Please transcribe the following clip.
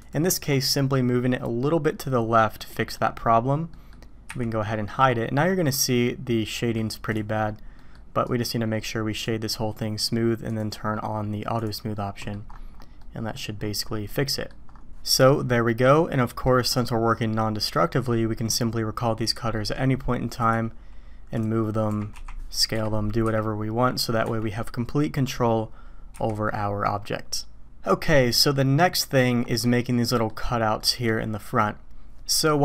In this case, simply moving it a little bit to the left fixed that problem. We can go ahead and hide it. Now you're going to see the shading's pretty bad, but we just need to make sure we shade this whole thing smooth and then turn on the auto smooth option, and that should basically fix it. So there we go, and of course, since we're working non-destructively, we can simply recall these cutters at any point in time and move them, scale them, do whatever we want, so that way we have complete control over our objects. Okay, so the next thing is making these little cutouts here in the front. So